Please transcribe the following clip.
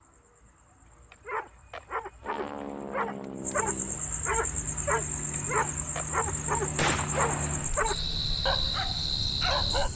(no speech)